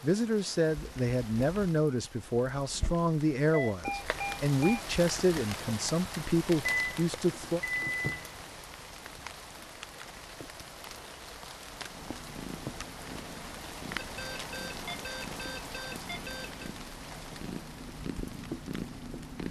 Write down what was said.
Visitors said they had never noticed before how strong the air was, and weak-chested and consumptive people used to throw.